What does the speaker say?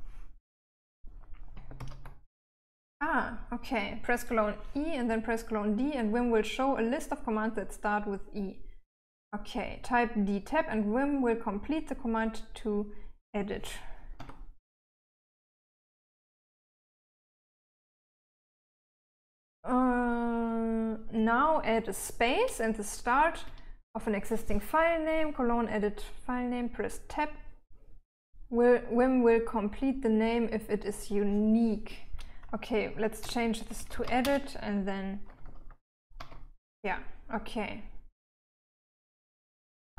Okay, press colon E and then press colon D, and Vim will show a list of commands that start with E. Okay, type dtab and Vim will complete the command to edit. Now add a space and the start of an existing file name, colon edit file name, press tab. Vim will complete the name if it is unique. Okay, let's change this to edit and then, yeah, okay.